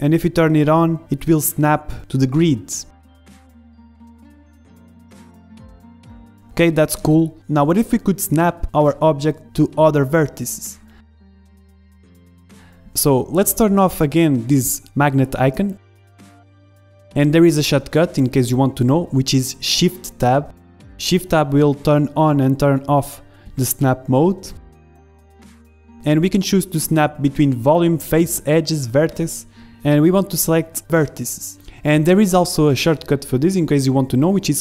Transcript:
and if you turn it on, it will snap to the grids. Okay, that's cool. Now what if we could snap our object to other vertices? So let's turn off again this magnet icon. And there is a shortcut in case you want to know, which is Shift Tab. Shift Tab will turn on and turn off the snap mode. And we can choose to snap between volume, face, edges, vertex, and we want to select vertices. And there is also a shortcut for this in case you want to know, which is